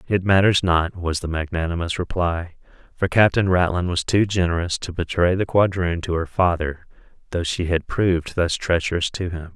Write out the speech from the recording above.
"It matters not," was the magnanimous reply, for Captain Rattlin was too generous to betray the quadroon to her father, though she had proved thus treacherous to him.